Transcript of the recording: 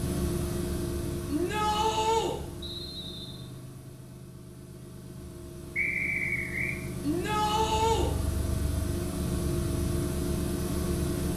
No! No!